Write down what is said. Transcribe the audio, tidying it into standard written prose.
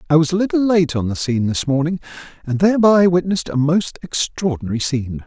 I was a little late on the scene this morning, and thereby witnessed a most extraordinary scene.